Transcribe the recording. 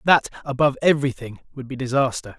That, above everything, would be disaster.